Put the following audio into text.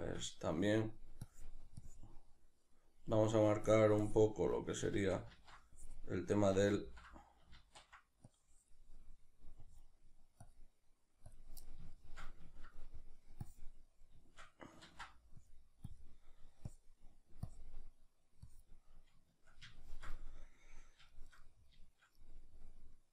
Pues también vamos a marcar un poco lo que sería el tema del